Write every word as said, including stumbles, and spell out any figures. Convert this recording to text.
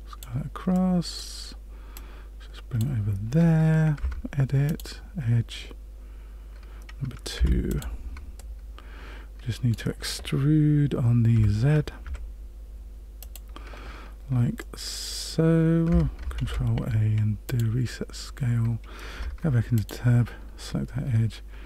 Let's go across. Just bring it over there. Edit, edge. Number two. Just need to extrude on the Z. Like so. Control A and do reset scale. Go back into tab. Select that edge.